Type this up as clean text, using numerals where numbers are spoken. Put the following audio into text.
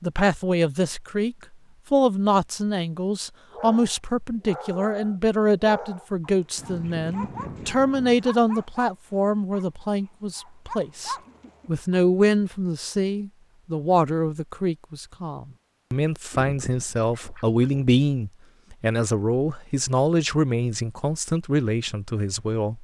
The pathway of this creek, full of knots and angles, almost perpendicular and better adapted for goats than men, terminated on the platform where the plank was placed. With no wind from the sea, the water of the creek was calm. The man finds himself a willing being, and as a rule, his knowledge remains in constant relation to his will.